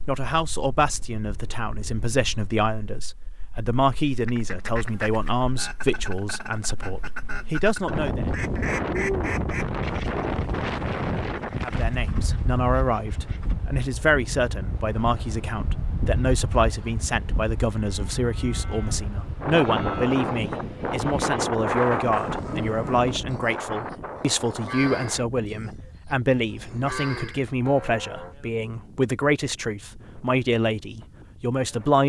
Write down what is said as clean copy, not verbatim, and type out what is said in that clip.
Not a house or bastion of the town is in possession of the islanders, and the Marquis de Niza tells me they want arms, victuals and support. He does not know have their names, none are arrived, and it is very certain, by the Marquis's account, that no supplies have been sent by the governors of Syracuse or Messina. No one, believe me, is more sensible of your regard, and you are obliged and grateful, useful to you and Sir William, and believe nothing could give me more pleasure, being, with the greatest truth, my dear lady, your most obliged